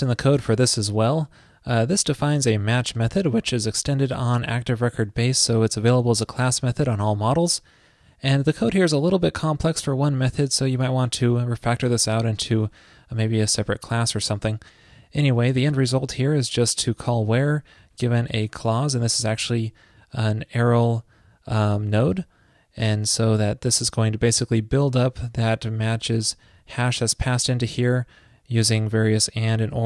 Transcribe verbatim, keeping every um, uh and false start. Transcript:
in the code for this as well. Uh, this defines a match method, which is extended on ActiveRecord-Base, so it's available as a class method on all models. And the code here is a little bit complex for one method, so you might want to refactor this out into uh, maybe a separate class or something. Anyway, the end result here is just to call where given a clause, and this is actually an arrow um, node, and so that this is going to basically build up that matches hash that's passed into here using various and and or